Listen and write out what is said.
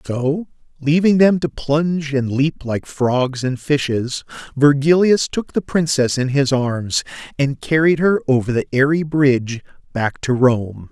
So, leaving them to plunge and leap like frogs and fishes, Virgilius took the princess in his arms and carried her over the airy bridge back to Rome.